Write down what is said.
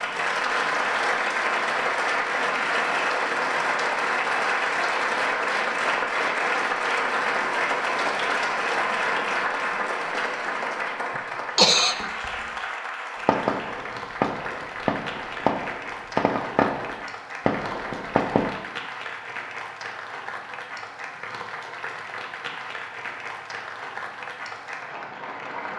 (no speech)